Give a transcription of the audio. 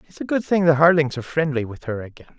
It's a good thing the Harlings are friendly with her again.